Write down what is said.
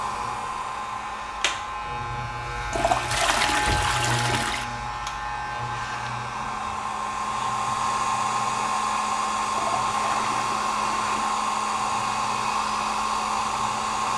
(no speech)